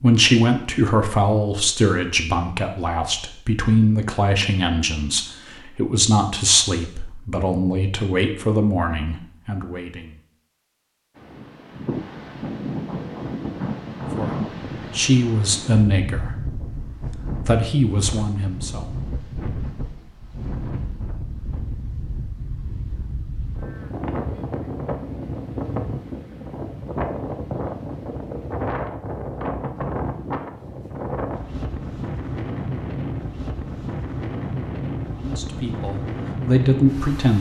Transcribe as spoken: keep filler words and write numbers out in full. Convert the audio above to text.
When she went to her foul steerage bunk at last, between the clashing engines, it was not to sleep, but only to wait for the morning, and waiting. For she was a nigger, that he was one himself. People, they didn't pretend